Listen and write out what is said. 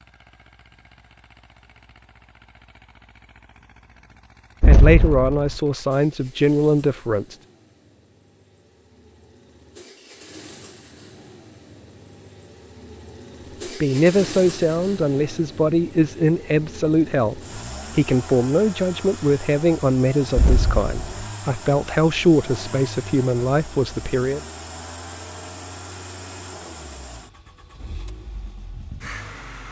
And later on I saw signs of general indifference. Be never so sound unless his body is in absolute health. He can form no judgment worth having on matters of this kind. I felt how short a space of human life was the period.